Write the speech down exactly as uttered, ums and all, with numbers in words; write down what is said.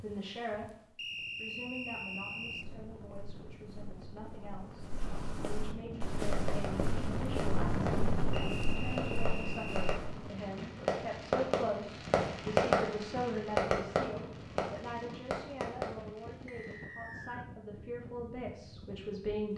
Then the sheriff, resuming that monotonous tone of voice which resembles nothing else, which made you say a judicial accent, turned toward the supper to him, was kept so close, the secret was so hermetically sealed, that neither Josiana nor Lord David caught sight of the fearful abyss which was being